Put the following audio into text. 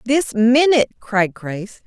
"This minute!" cried Grace.